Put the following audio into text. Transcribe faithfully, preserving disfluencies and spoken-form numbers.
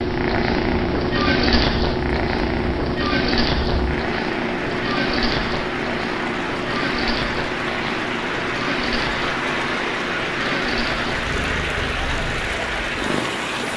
(no speech)